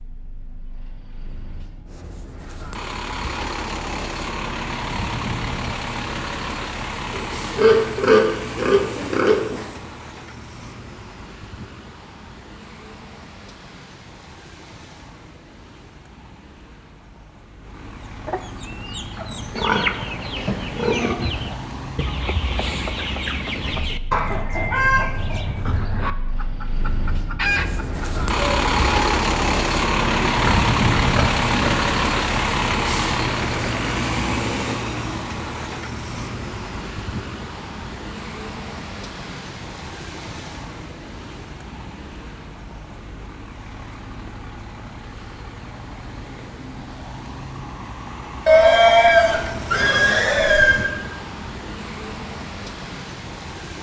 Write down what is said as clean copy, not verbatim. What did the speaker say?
(no speech)